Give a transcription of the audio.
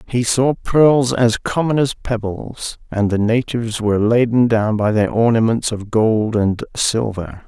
He saw pearls as common as pebbles, and the natives were laden down by their ornaments of gold and silver.